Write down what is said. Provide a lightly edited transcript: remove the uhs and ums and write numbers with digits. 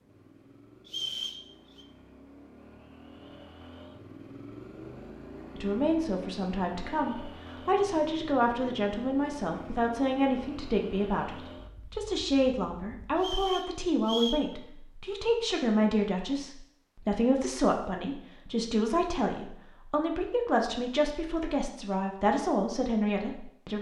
To remain so for some time to come, I decided to go after the gentleman myself without saying anything to Digby about it. Just a shade longer. I will pour out the tea while we wait. Do you take sugar, my dear Duchess? Nothing of the sort, Bunny. Just do as I tell you. Only bring your gloves to me just before the guests arrive. That is all, said Henrietta.